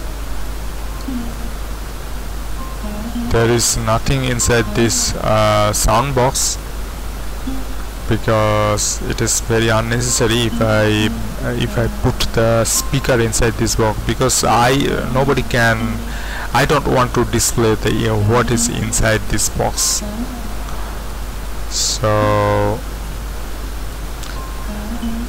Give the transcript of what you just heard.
There is nothing inside this sound box, because it is very unnecessary if I put the speaker inside this box, because nobody can. I don't want to display the what is inside this box. So